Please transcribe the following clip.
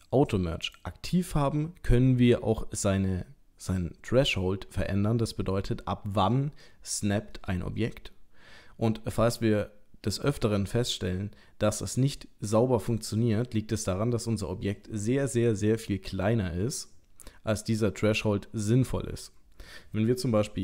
Auto-Merge aktiv haben, können wir auch sein Threshold verändern. Das bedeutet, ab wann snappt ein Objekt. Und falls wir des Öfteren feststellen, dass es nicht sauber funktioniert, liegt es daran, dass unser Objekt sehr, sehr, sehr viel kleiner ist, als dieser Threshold sinnvoll ist. Wenn wir zum Beispiel